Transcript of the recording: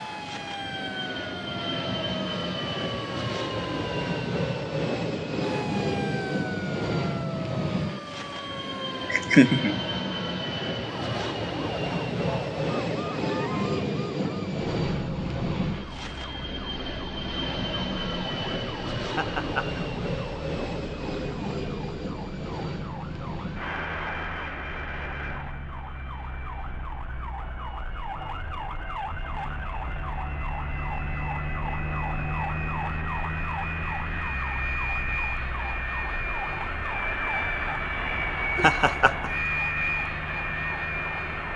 (no speech)